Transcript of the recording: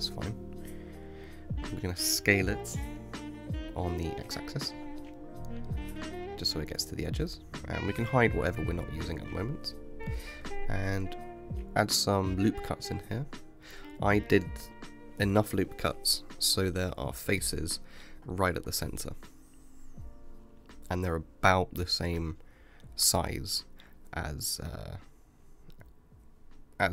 That's fine. We're going to scale it on the x-axis, just so it gets to the edges. And we can hide whatever we're not using at the moment. And add some loop cuts in here. I did enough loop cuts so there are faces right at the center. And they're about the same size as